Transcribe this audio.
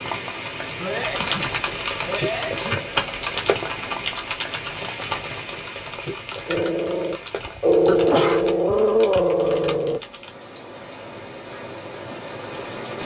(no speech)